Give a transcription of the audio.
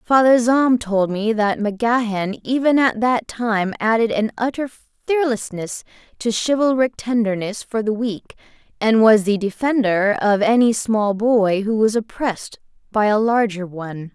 Father Zahm told me that McGahan, even at that time, added an utter fearlessness to chivalric tenderness for the weak, and was the defender of any small boy who was oppressed by a larger one.